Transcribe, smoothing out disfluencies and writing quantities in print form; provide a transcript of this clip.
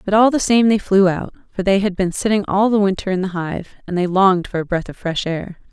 But all the same they flew out, for they had been sitting all the winter in the hive, and they longed for a breath of fresh air.